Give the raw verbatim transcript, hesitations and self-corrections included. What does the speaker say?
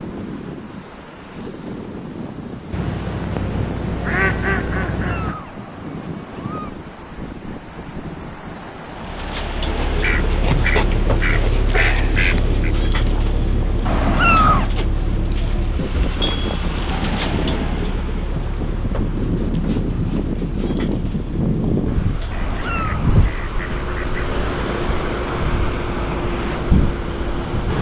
(no speech)